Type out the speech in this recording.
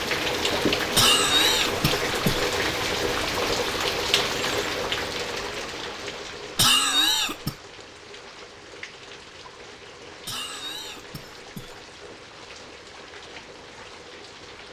(no speech)